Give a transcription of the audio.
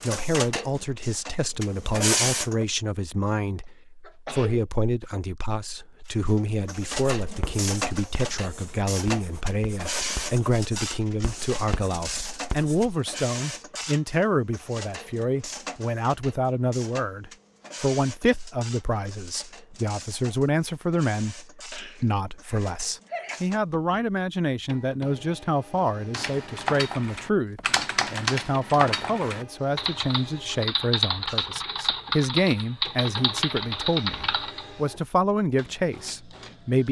Now Herod altered his testament upon the alteration of his mind, for he appointed Antipas, to whom he had before left the kingdom, to be tetrarch of Galilee and Perea, and granted the kingdom to Archelaus. And Wolverstone, in terror before that fury, went out without another word. For 1/5 of the prizes, the officers would answer for their men, not for less. He had the right imagination that knows just how far it is safe to stray from the truth, and just how far to color it so as to change its shape for his own purposes. His game, as he'd secretly told me, was to follow and give chase, maybe